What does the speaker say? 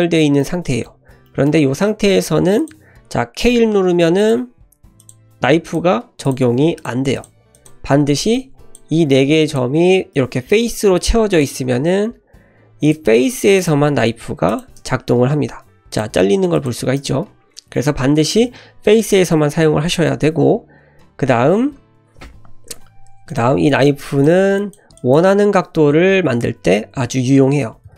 되어 있는 상태예요. 그런데 이 상태에서는 자 K1 누르면은 나이프가 적용이 안 돼요. 반드시 이 4개의 점이 이렇게 페이스로 채워져 있으면은 이 페이스에서만 나이프가 작동을 합니다. 자, 잘리는 걸 볼 수가 있죠. 그래서 반드시 페이스에서만 사용을 하셔야 되고, 그 다음 이 나이프는 원하는 각도를 만들 때 아주 유용해요.